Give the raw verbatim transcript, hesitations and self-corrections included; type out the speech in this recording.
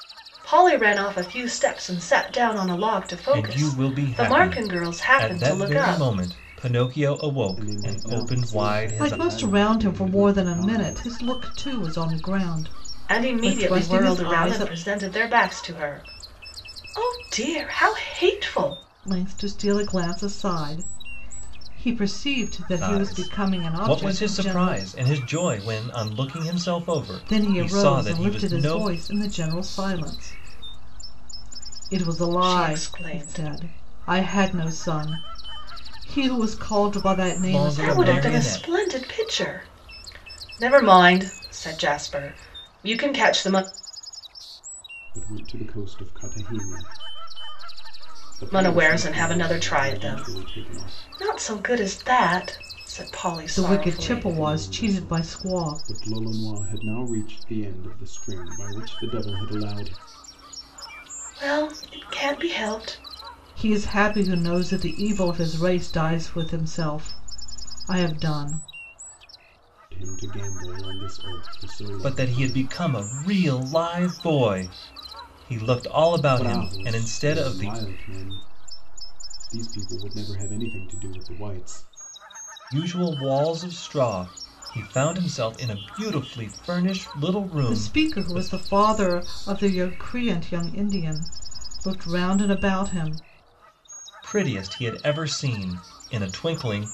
Polly ran off a few steps and sat down on a log to focus. And you will be happy. The Marken girls happened to look up. At that very moment, Pinocchio awoke and opened wide his eyes. I glanced around him for more than a minute. His look, too, was on the ground. And immediately whirled around and presented their backs to her. Oh dear, how hateful! Length to steal a glance aside. He perceived that he was becoming an object. What was his surprise and his joy when, on looking himself over, then he, he arose and lifted his no... voice in the general silence. It was a lie, he said. I had no son. He who was called by that name is That would have been a splendid picture. Never mind, said Jasper. You can catch them up. But went to the coast of Cartagena. Unawares and have another try at them. Not so good as that, said Polly sorrowfully. The wicked Chippewas cheated by Squaw. But Lolonois had now reached the end of the string by which the devil had allowed it. Well, it can't be helped. He is happy who knows that the evil of his race dies with himself. I have done. Him to gamble on this earth for so long. But that he had become a real live boy. He looked all about him, and instead of the men, these people would never have anything to do with the whites. Usual walls of straw, he found himself in a beautifully furnished little room. The speaker, who was the father of the recreant young Indian, looked round and about him. Prettiest he had ever seen. In a twinkling,